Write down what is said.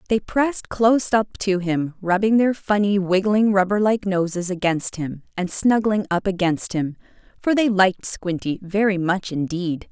They pressed close up to him, rubbing their funny, wiggling rubber-like noses against him and snuggling up against him, for they liked Squinty very much indeed.